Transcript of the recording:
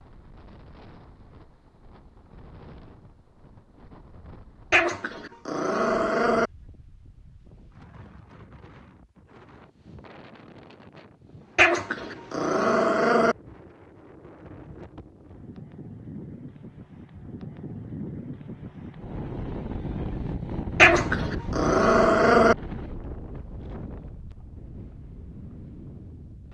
(no speech)